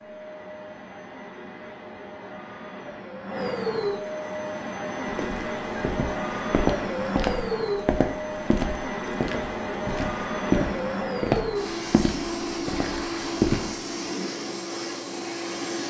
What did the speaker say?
(no speech)